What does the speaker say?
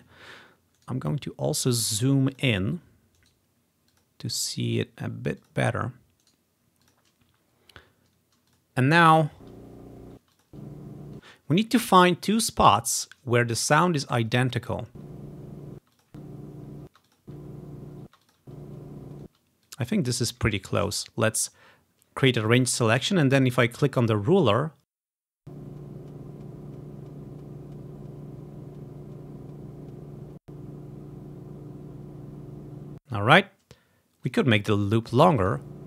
I'm going to also zoom in to see it a bit better. And now we need to find two spots where the sound is identical. I think this is pretty close. Let's create a range selection, and then if I click on the ruler, all right, we could make the loop longer